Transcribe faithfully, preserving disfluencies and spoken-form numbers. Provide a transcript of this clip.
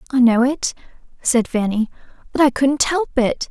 "I know it," said Fanny, "but I couldn't help it.